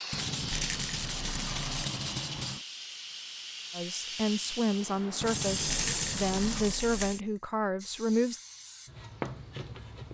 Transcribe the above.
And swims on the surface. Then the servant who carves removes